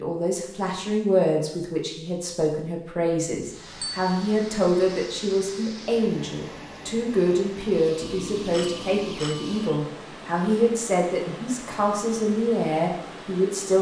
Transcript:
all those flattering words with which he had spoken her praises, how he had told her that she was an angel, too good and pure to be supposed capable of evil, how he had said that in his castles in the air he would still